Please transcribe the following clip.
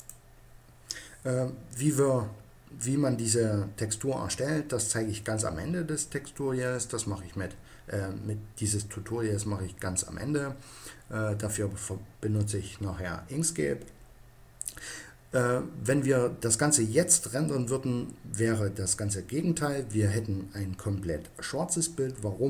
Wie man diese Textur erstellt, das zeige ich ganz am Ende des Tutorials. Das mache ich dieses Tutorials mache ich ganz am Ende. Dafür benutze ich nachher Inkscape. Wenn wir das Ganze jetzt rendern würden, wäre das ganze Gegenteil. Wir hätten ein komplett schwarzes Bild. Warum?